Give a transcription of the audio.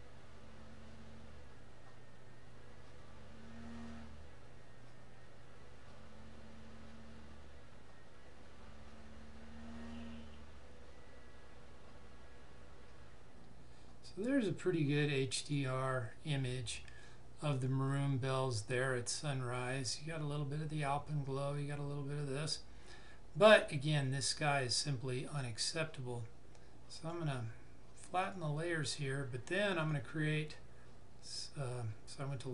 So there's a pretty good HDR image of the maroon bells there at sunrise. You got a little bit of the alpenglow, you got a little bit of this. But again, this sky is simply unacceptable. So I'm going to flatten the layers here, but then I'm going to create, so I went to